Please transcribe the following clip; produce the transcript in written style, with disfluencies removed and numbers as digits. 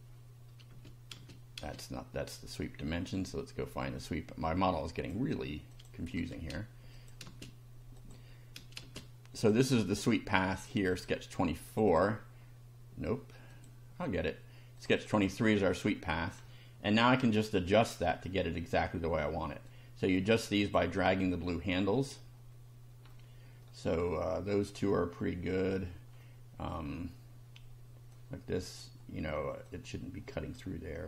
That's the sweep dimension, so let's go find the sweep. My model is getting really confusing here. So this is the sweep path here, sketch 24. Nope, I'll get it. Sketch 23 is our sweep path. And now I can just adjust that to get it exactly the way I want it. So you adjust these by dragging the blue handles. So those two are pretty good. Like this, you know, it shouldn't be cutting through there.